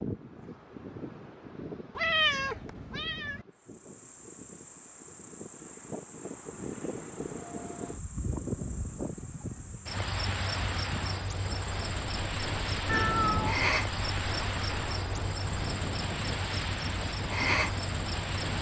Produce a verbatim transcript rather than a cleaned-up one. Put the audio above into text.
(no speech)